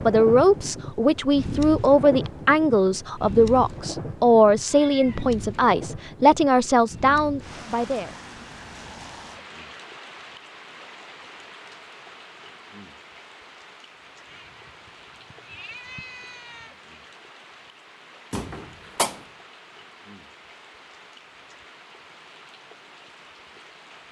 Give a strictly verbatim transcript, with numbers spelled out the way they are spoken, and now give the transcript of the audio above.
but the ropes which we threw over the angles of the rocks or salient points of ice, letting ourselves down by there.